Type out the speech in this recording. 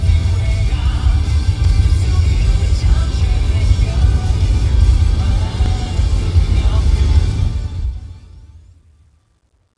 (no speech)